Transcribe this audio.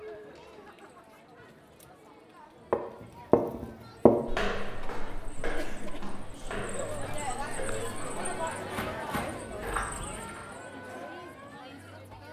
(no speech)